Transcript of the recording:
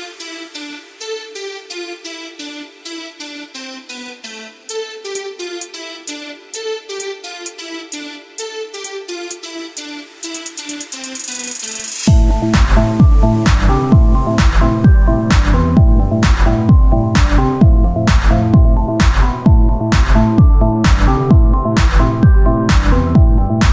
(no speech)